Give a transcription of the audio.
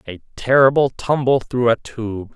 A terrible tumble through a tube.